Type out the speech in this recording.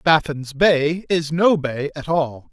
Baffin's Bay is no bay at all.